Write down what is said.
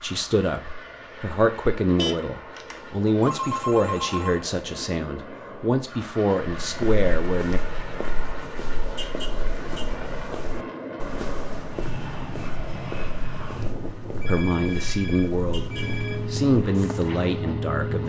She stood up, her heart quickening a little. Only once before had she heard such a sound. Once before in a square where her mind the seething world, seeing beneath the light and dark of